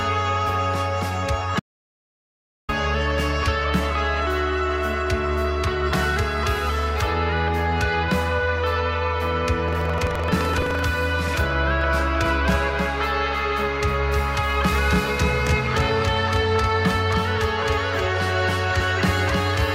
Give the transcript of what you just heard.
(no speech)